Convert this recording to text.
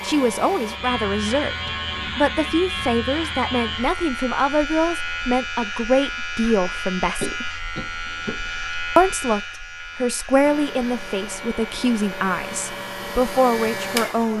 She was always rather reserved, but the few favors that meant nothing from other girls meant a great deal from Bessie. Florence looked her squarely in the face with accusing eyes, before which her own